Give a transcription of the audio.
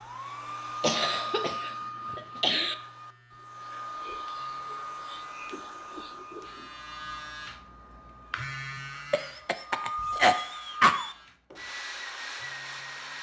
(no speech)